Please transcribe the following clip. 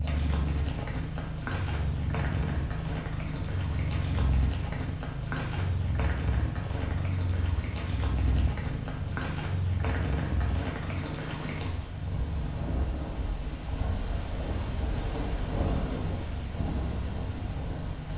(no speech)